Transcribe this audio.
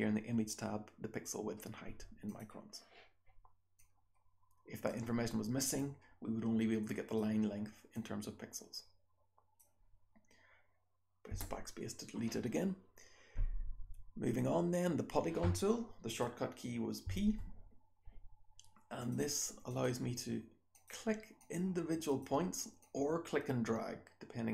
here in the image tab the pixel width and height in microns. If that information was missing, we would only be able to get the line length in terms of pixels. Press backspace to delete it again. Moving on then, the polygon tool, the shortcut key was P, and this allows me to click individual points or click and drag depending